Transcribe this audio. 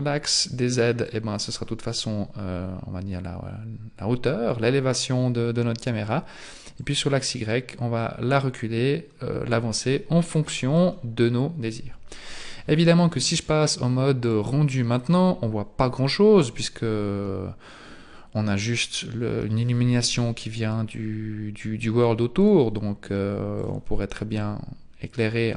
L'axe des Z, ce sera de toute façon, on va dire la hauteur, l'élévation de notre caméra. Et puis sur l'axe Y, on va la reculer, l'avancer en fonction de nos désirs. Évidemment que si je passe en mode rendu maintenant, on voit pas grand chose puisque on a juste une illumination qui vient du world autour, donc on pourrait très bien éclairer